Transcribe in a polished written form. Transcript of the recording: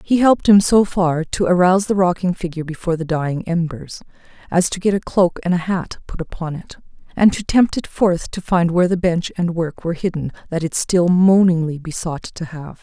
He helped him so far to arouse the rocking figure before the dying embers, as to get a cloak and a hat put upon it, and to tempt it forth to find where the bench and work were hidden that it still moaningly besought to have.